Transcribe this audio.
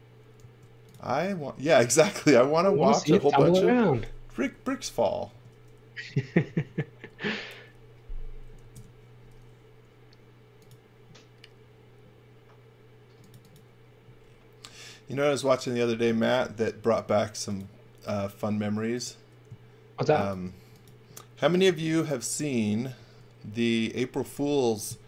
Yeah, exactly. I want to watch a whole bunch of bricks fall. You know what I was watching the other day, Matt, that brought back some fun memories? What's that? How many of you have seen the April Fool's